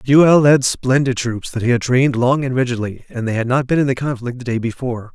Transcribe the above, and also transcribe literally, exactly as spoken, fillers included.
Buell led splendid troops that he had trained long and rigidly, and they had not been in the conflict the day before.